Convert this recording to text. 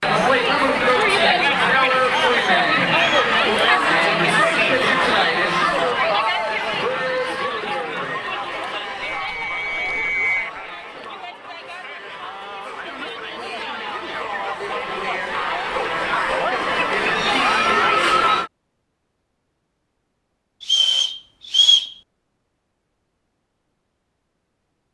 (no speech)